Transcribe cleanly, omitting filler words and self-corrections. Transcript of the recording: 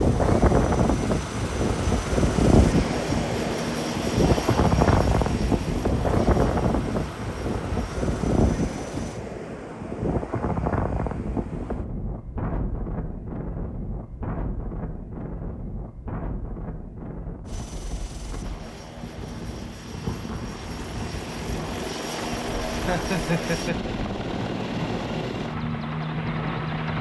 (no speech)